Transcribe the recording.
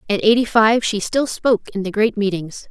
At 85, she still spoke in the great meetings.